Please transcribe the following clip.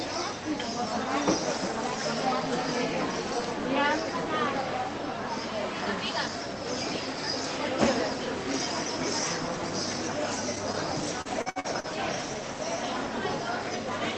(no speech)